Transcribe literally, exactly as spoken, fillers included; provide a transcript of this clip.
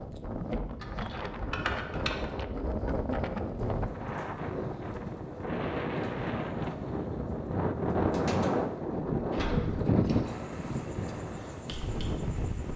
(no speech)